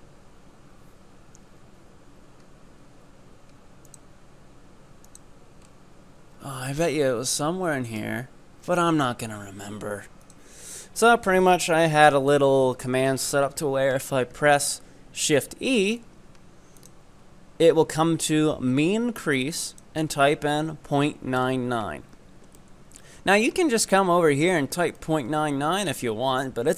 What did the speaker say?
Oh, I bet you it was somewhere in here, but I'm not gonna remember. So pretty much I had a little command set up to where if I press Shift E, it will come to mean crease and type in 0.99. Now you can just come over here and type 0.99 if you want, but